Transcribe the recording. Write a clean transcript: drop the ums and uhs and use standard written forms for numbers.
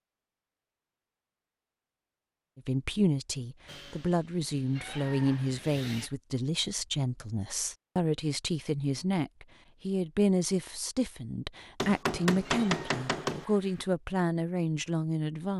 With impunity, the blood resumed flowing in his veins with delicious gentleness. He burrowed his teeth in his neck. He had been as if stiffened, acting mechanically, according to a plan arranged long in advance.